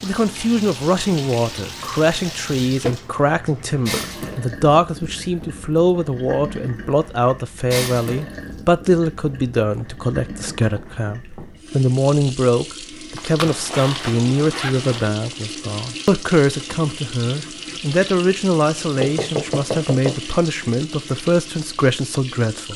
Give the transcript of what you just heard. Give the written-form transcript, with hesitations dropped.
The confusion of rushing water, crashing trees and crackling timber, and the darkness which seemed to flow with the water and blot out the fair valley, but little could be done to collect the scattered camp. When the morning broke, the cabin of Stumpy, nearest the river bank, was gone. A curse had come to her, and that original isolation which must have made the punishment of the first transgression so dreadful.